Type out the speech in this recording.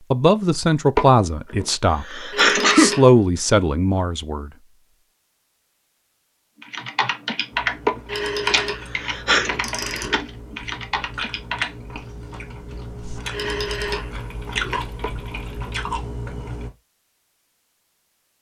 Above the central plaza, it stopped, slowly settling Marsward.